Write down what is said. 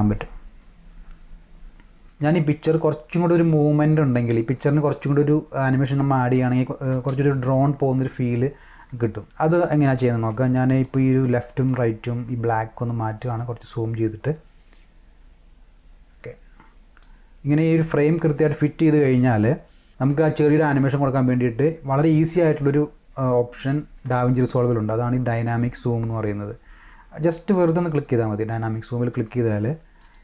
പറ്റും. ഞാൻ ഈ പിക്ചർ കുറച്ചും കൂടി ഒരു മൂവ്മെൻറ്റ് ഉണ്ടെങ്കിൽ, ഈ പിക്ചറിന് കുറച്ചും കൂടി ഒരു ആനിമേഷൻ നമ്മൾ ആഡ് ചെയ്യുകയാണെങ്കിൽ കുറച്ചൊരു ഡ്രോൺ പോകുന്നൊരു ഫീല് കിട്ടും. അത് എങ്ങനെയാണ് ചെയ്യുന്നത് നോക്കാം. ഞാൻ ഇപ്പോൾ ഈ ഒരു ലെഫ്റ്റും റൈറ്റും ഈ ബ്ലാക്ക് ഒന്ന് മാറ്റുകയാണ്, കുറച്ച് സൂം ചെയ്തിട്ട്. ഓക്കെ, ഇങ്ങനെ ഈ ഒരു ഫ്രെയിം കൃത്യമായിട്ട് ഫിറ്റ് ചെയ്ത് കഴിഞ്ഞാൽ നമുക്ക് ആ ചെറിയൊരു ആനിമേഷൻ കൊടുക്കാൻ വേണ്ടിയിട്ട് വളരെ ഈസി ആയിട്ടുള്ളൊരു ഓപ്ഷൻ ഡാവിഞ്ചി റിസോൾവിലുണ്ട്. അതാണ് ഈ ഡൈനാമിക് സൂം എന്ന് പറയുന്നത്. ജസ്റ്റ് വെറുതെ ഒന്ന് ക്ലിക്ക് ചെയ്താൽ മതി. ഡൈനാമിക് സൂമിൽ ക്ലിക്ക് ചെയ്താൽ